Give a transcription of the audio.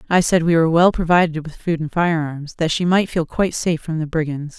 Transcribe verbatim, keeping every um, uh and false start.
I said we were well provided with food and firearms, that she might feel quite safe from the brigands.